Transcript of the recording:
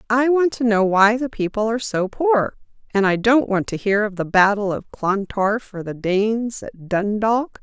I want to know why the people are so poor, and I don't want to hear of the Battle of Clontarf or the Danes at Dundalk.